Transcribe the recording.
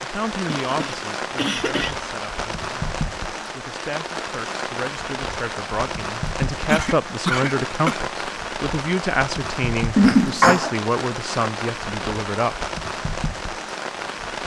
Counting in the offices is set up with a staff of clerks to register the treasure brought in and to cast up the surrendered account books, with a view to ascertaining precisely what were the sums yet to be delivered up.